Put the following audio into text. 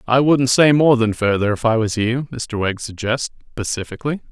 "I wouldn't say more than further if I was you," Mr. Wegg suggests, pacifically.